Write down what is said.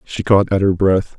she caught at her breath.